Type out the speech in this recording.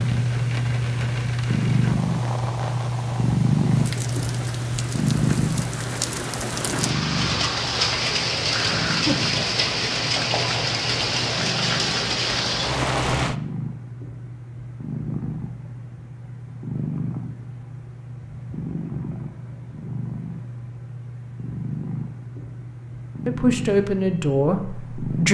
I pushed open a door.